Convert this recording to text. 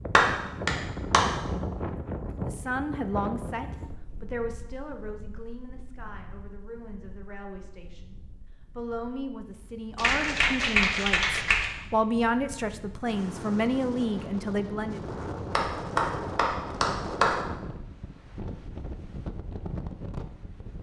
The sun had long set, but there was still a rosy gleam in the sky over the ruins of the railway station. Below me was the city already twinkling its lights, while beyond it stretched the plains for many a league until they blended.